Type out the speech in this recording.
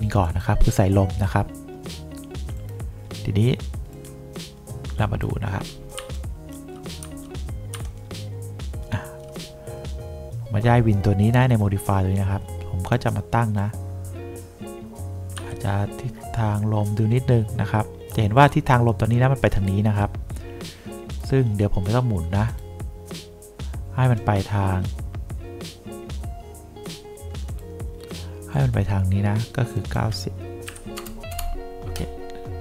ก่อนนะครับคือใส่ลมนะครับทีนี้เรามาดูนะครับมาได้วินตัวนี้ได้ใน modify ตัวนี้นะครับผมก็จะมาตั้งนะอาจจะทิศทางลมดูนิดนึงนะครับจะเห็นว่าทิศทางลมตัวนี้นะมันไปทางนี้นะครับซึ่งเดี๋ยวผมจะต้องหมุนนะให้มันไปทางนี้นะก็คือ90โอเค